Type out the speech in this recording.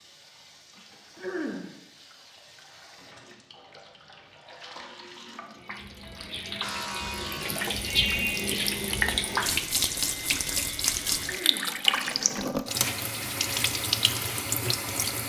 (no speech)